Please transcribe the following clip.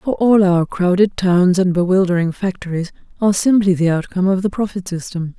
For all our crowded towns and bewildering factories are simply the outcome of the profit system.